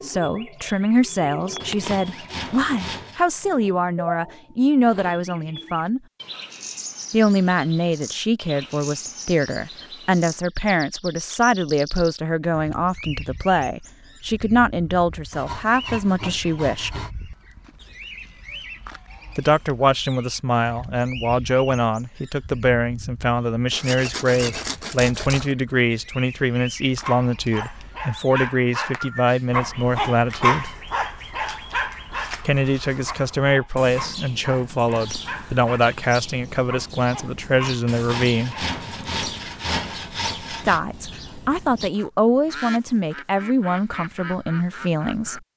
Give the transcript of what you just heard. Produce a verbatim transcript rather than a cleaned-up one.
So, trimming her sails, she said, "Why, how silly you are, Nora. You know that I was only in fun." The only matinee that she cared for was theater, and as her parents were decidedly opposed to her going often to the play, she could not indulge herself half as much as she wished. The doctor watched him with a smile, and while Joe went on, he took the bearings and found that the missionary's grave lay in twenty-two degrees, twenty-three minutes east longitude, and four degrees, fifty-five minutes north latitude. Kennedy took his customary place, and Joe followed, but not without casting a covetous glance at the treasures in the ravine. Dides, I thought that you always wanted to make everyone comfortable in her feelings.